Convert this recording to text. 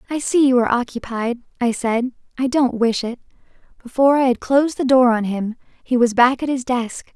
"I see you are occupied," I said. "I don't wish it." Before I had closed the door on him, he was back at his desk,